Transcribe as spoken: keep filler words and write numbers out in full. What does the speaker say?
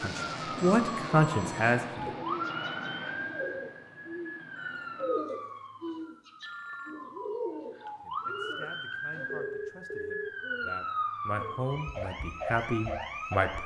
What conscience has he? It stabbed the kind heart that trusted him, that my home might be happy, my